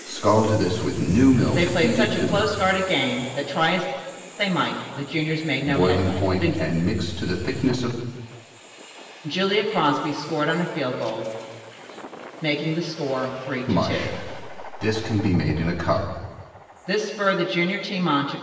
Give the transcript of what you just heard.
Scald this with new milk. They played such a close-guarded game that try as they might, the juniors made no boiling point and mixed to the thickness of... Julia Crosby scored on a field goal, making the score 3-2. This can be made in a cup. This spurred the junior team on to